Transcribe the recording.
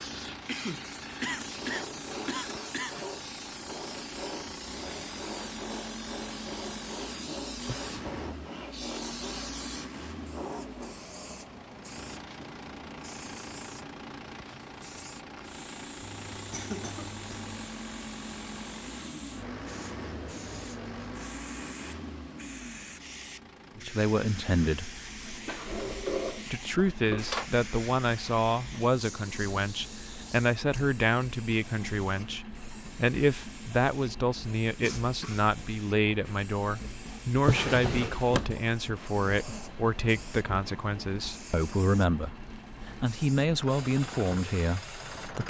which they were intended. The truth is that the one I saw was a country wench, and I set her down to be a country wench, and if that was Dulcinea it must not be laid at my door, nor should I be called to answer for it, or take the consequences. Hope will remember, and he may as well be informed here.